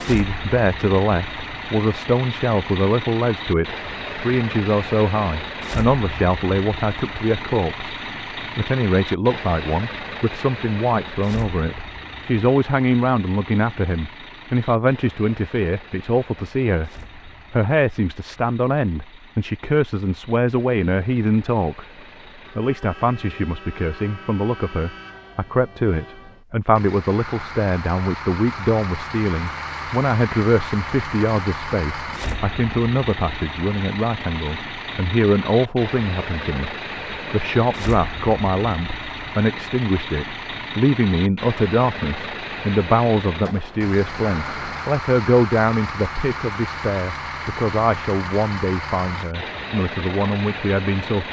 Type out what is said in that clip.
feed, there to the left, was a stone shelf with a little ledge to it, 3 inches or so high, and on the shelf lay what I took to be a corpse. At any rate it looked like one, with something white thrown over it. She's always hanging round and looking after him, and if I ventures to interfere, it's awful to see her. Her hair seems to stand on end, and she curses and swears away in her heathen talk. At least I fancy she must be cursing, from the look of her. I crept to it, and found it was the little stair down which the weak dawn was stealing. When I had traversed some 50 yards of space, I came to another passage running at right angles, and here an awful thing happened to me. The sharp draught caught my lamp and extinguished it, leaving me in utter darkness, in the bowels of that mysterious place. Let her go down into the pit of despair, because I shall one day find her, similar to the one on which we had been so